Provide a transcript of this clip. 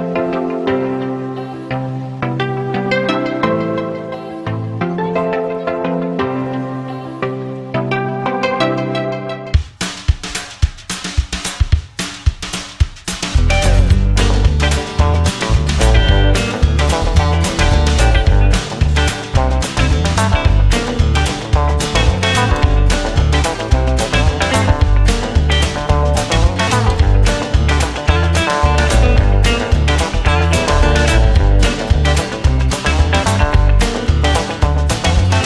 (no speech)